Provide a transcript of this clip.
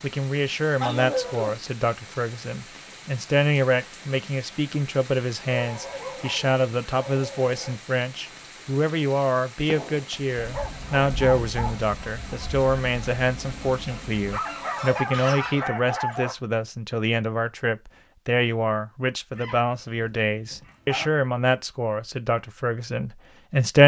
We can reassure him on that score, said Dr. Ferguson. And standing erect, making a speaking trumpet of his hands, he shouted at the top of his voice in French, "Whoever you are, be of good cheer." "Now, Joe," resumed the doctor, "there still remains a handsome fortune for you, and if we can only keep the rest of this with us until the end of our trip, there you are, rich for the balance of your days." "Reassure him on that score," said Dr. Ferguson, and standing